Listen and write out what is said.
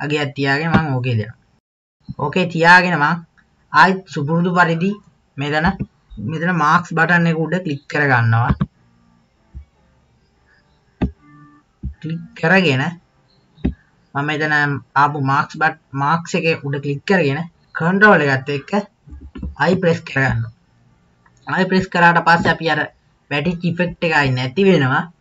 අගයක් තියාගෙන මම ඕකේ දානවා. ඕකේ තියාගෙන මම ආයි සුපුරුදු පරිදි මෙතන මාක්ස් බටන් එක උඩ ක්ලික් කර ගන්නවා. ක්ලික් කරගෙන මම මෙතන ආපු මාක්ස් එකේ උඩ ක්ලික් කරගෙන කන්ට්‍රෝල් එකත් එක්ක ආයි ප්‍රෙස් කර ගන්නවා. ආයි ප්‍රෙස් කරාට පස්සේ අපි අර වැටිච්ච ඉෆෙක්ට් එක ආයි නැති වෙනවා.